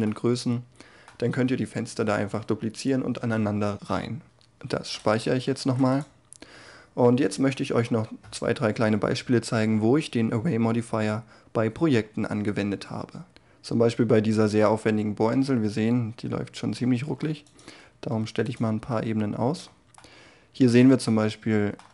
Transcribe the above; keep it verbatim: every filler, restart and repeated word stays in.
Größen, dann könnt ihr die Fenster da einfach duplizieren und aneinander reihen. Das speichere ich jetzt nochmal. Und jetzt möchte ich euch noch zwei, drei kleine Beispiele zeigen, wo ich den Array Modifier bei Projekten angewendet habe. Zum Beispiel bei dieser sehr aufwendigen Bohrinsel. Wir sehen, die läuft schon ziemlich ruckelig. Darum stelle ich mal ein paar Ebenen aus. Hier sehen wir zum Beispiel